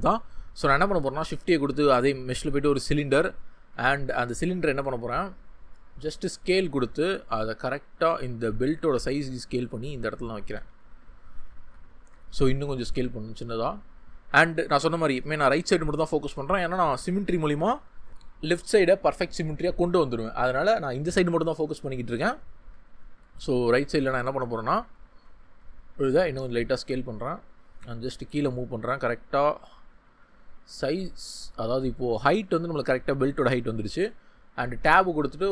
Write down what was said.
தான். ஸோ நான் என்ன பண்ண போகிறேன்னா ஷிஃப்டியை கொடுத்து அதே மெஷில் போய்ட்டு ஒரு சிலிண்டர் அண்ட் அந்த சிலிண்டர் என்ன பண்ண போகிறேன் ஜஸ்ட்டு ஸ்கேல் கொடுத்து அதை கரெக்டாக இந்த பெல்ட்டோட சைஸுக்கு ஸ்கேல் பண்ணி இந்த இடத்துல நான் வைக்கிறேன். ஸோ இன்னும் கொஞ்சம் ஸ்கேல் பண்ணணும் சின்னதாக. அண்ட் நான் சொன்ன மாதிரி இப்போ நான் ரைட் சைடு மட்டும் தான் ஃபோக்கஸ் பண்ணுறேன். ஏன்னா நான் சிமெண்ட்ரி மூலிமா லெஃப்ட் சைடை பர்ஃபெக்ட் சிமெண்ட்ரியாக கொண்டு வந்துடுவேன். அதனால் நான் இந்த சைடு மட்டும் தான் ஃபோக்கஸ் பண்ணிக்கிட்டு இருக்கேன். ஸோ ரைட் சைடில் நான் என்ன பண்ண போகிறேன்னா இதை இன்னும் கொஞ்சம் லைட்டாக ஸ்கேல் பண்ணுறேன். நான் ஜஸ்ட்டு கீழே மூவ் பண்ணுறேன் கரெக்டாக சைஸ், அதாவது இப்போது ஹைட் வந்து நம்மளுக்கு கரெக்டாக பெல்ட்டோட ஹைட் வந்துடுச்சு. அண்ட் டேபு கொடுத்துட்டு